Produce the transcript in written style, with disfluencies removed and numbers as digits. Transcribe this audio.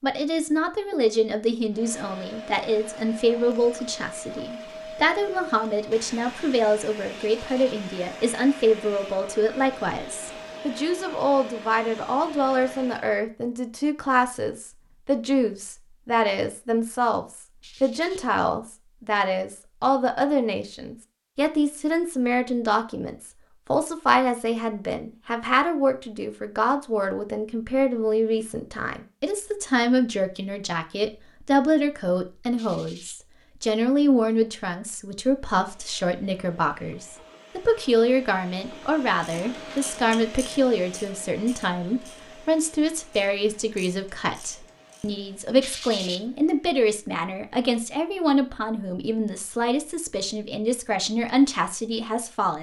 But it is not the religion of the Hindus only that is unfavorable to chastity. That of Muhammad, which now prevails over a great part of India, is unfavorable to it likewise. The Jews of old divided all dwellers on the earth into two classes, the Jews, that is, themselves, the Gentiles, that is, all the other nations. Yet these hidden Samaritan documents, falsified as they had been, have had a work to do for God's word within comparatively recent time. It is the time of jerkin or jacket, doublet or coat, and hose, generally worn with trunks which were puffed short knickerbockers. The peculiar garment, or rather, this garment peculiar to a certain time, runs through its various degrees of cut, needs of exclaiming in the bitterest manner against every one upon whom even the slightest suspicion of indiscretion or unchastity has fallen.